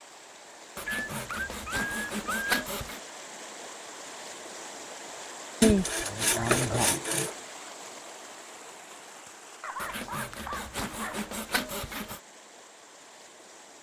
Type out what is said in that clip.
(no speech)